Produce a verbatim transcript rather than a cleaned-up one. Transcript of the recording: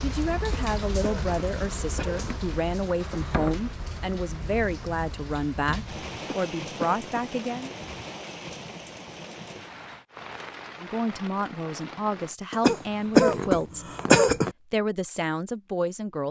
Did you ever have a little brother or sister who ran away from home and was very glad to run back or be brought back again? I'm going to Montrose in August to help Anne with her quilts. There were the sounds of boys and girls